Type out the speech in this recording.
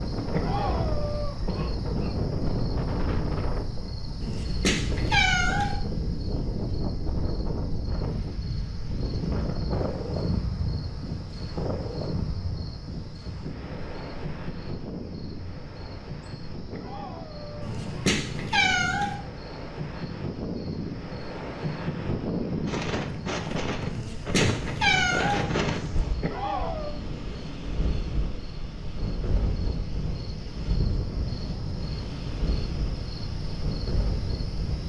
(no speech)